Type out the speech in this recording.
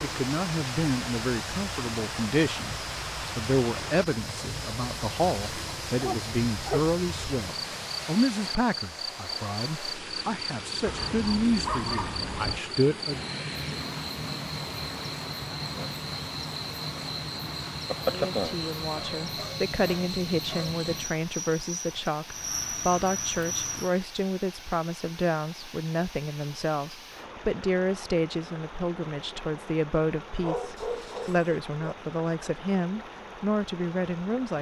It could not have been in a very comfortable condition, but there were evidences about the hall that it was being thoroughly swept. "Oh, Mrs. Packard," I cried, "I have such good news for you." I stood tea and water. The cutting into Hitchin, where the train traverses the chalk. Baldock Church, Royston with its promise of downs, were nothing in themselves, but dearer stages in the pilgrimage towards the abode of peace. Letters were not for the likes of him, nor to be read in rooms like